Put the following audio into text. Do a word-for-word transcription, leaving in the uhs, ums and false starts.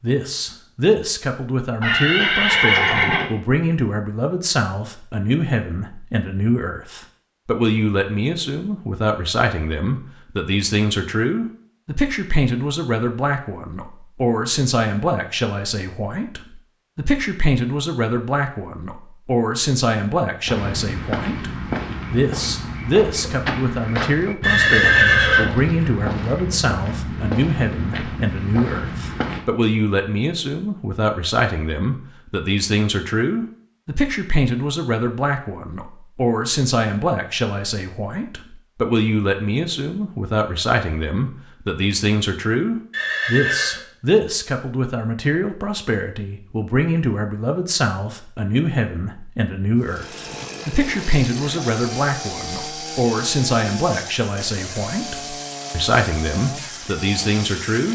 This, this, coupled with our material prosperity, will bring into our beloved South a new heaven and a new earth. But will you let me assume, without reciting them, that these things are true? The picture painted was a rather black one, or, since I am black, shall I say white? The picture painted was a rather black one, or, since I am black, shall I say white? This, this, coupled with our material prosperity, will bring into our beloved South a new heaven and a new earth. But will you let me assume, without reciting them, that these things are true? The picture painted was a rather black one, or, since I am black, shall I say white? But will you let me assume, without reciting them, that these things are true? This, this, coupled with our material prosperity, will bring into our beloved South a new heaven and a new earth. The picture painted was a rather black one, or, since I am black, shall I say white? Reciting them, that these things are true?